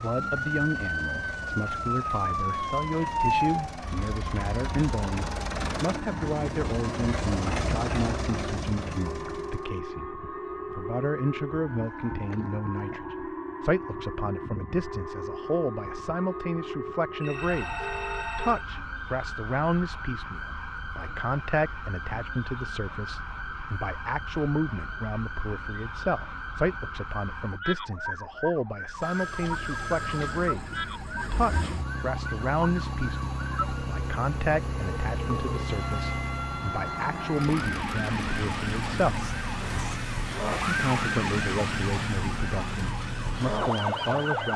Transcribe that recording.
Blood of the young animal, its muscular fiber, celluloid tissue, nervous matter, and bones must have derived their origin from the exogenous constituent of milk, the casein. For butter and sugar of milk contain no nitrogen. Sight looks upon it from a distance as a whole by a simultaneous reflection of rays. Touch grasps the roundness piecemeal, by contact and attachment to the surface, and by actual movement round the periphery itself. Sight looks upon it from a distance as a whole by a simultaneous reflection of rays. Touch grasps the roundness piecemeal, by contact and attachment to the surface, and by actual movement round the periphery itself. And consequently, the restoration of reproduction must go on far less